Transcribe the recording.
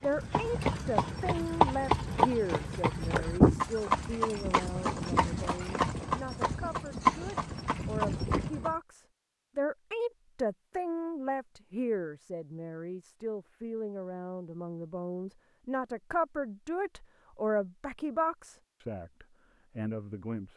There ain't a thing left here, said Mary, still feeling around among the bones. Not a copper's good, or a pinky box. There ain't a thing left here, said Mary, still feeling around among the bones. Not a copper doit, or a baccy box. Fact, and of the glimpse